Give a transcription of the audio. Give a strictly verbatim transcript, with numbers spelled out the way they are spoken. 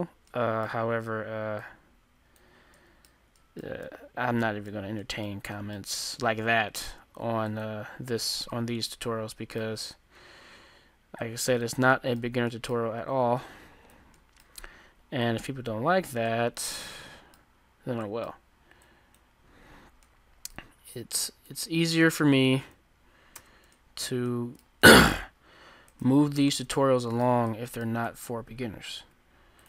Uh, however, uh, uh, I'm not even going to entertain comments like that on uh, this on these tutorials, because, like I said, it's not a beginner tutorial at all. And if people don't like that, then oh well. It's it's easier for me to move these tutorials along if they're not for beginners.